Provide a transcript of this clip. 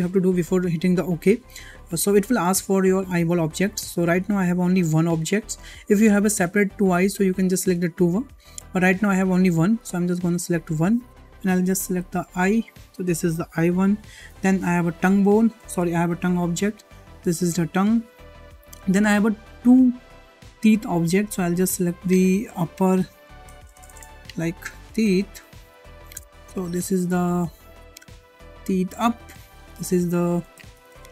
you have to do before hitting the OK. So it will ask for your eyeball objects. So right now I have only one object. If you have a separate 2 eyes, so you can just select the 2, but right now I have only one, so I'm just going to select one and I'll just select the eye. So this is the eye one. Then I have a tongue bone, I have a tongue object. This is the tongue. Then I have a 2 teeth object, so I'll just select the upper teeth. So this is the teeth up, this is the